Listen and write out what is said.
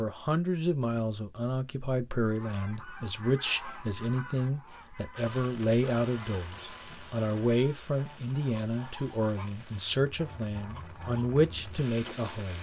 hundreds of miles of unoccupied prairie land, as rich as anything that ever lay out of doors, on our way from Indiana to Oregon in search of land on which to make a home.